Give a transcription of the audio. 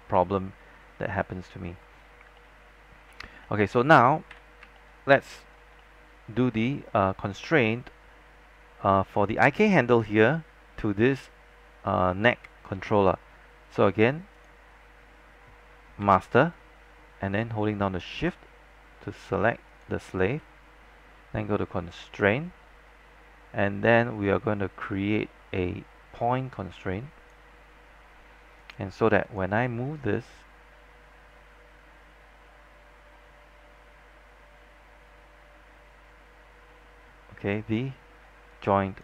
problem that happens to me. Okay, so now let's do the constraint for the IK handle here to this neck controller. So again, master, and then holding down the shift to select the slave, then go to constraint, and then we are going to create a point constraint, and so that when I move this, okay, the joint